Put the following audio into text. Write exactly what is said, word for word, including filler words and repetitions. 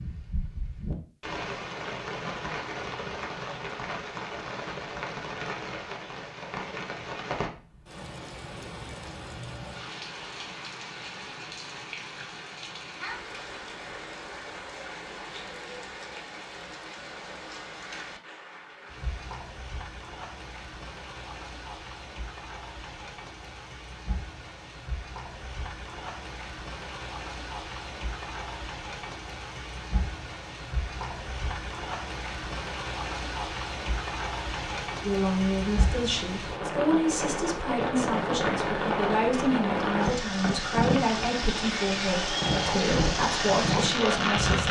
The long-lived still she, still when his sister's pride and selfishness would be aroused in him at another time, was crowded out by pity for her, too. That's what, if she wasn't my sister.